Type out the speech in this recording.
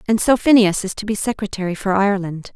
and so Phineas is to be Secretary for Ireland.